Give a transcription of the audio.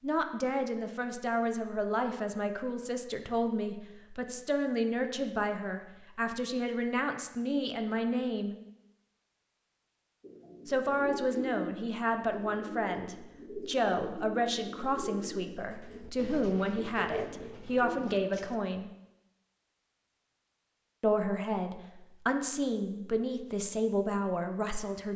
not dead in the first hours of her life, as my cruel sister told me, but sternly nurtured by her, after she had renounced me and my name. So far as was known, he had but one friend, Joe, a wretched crossing sweeper, to whom, when he had it, he often gave a coin. O'er her head, unseen, beneath this sable bower, rustled her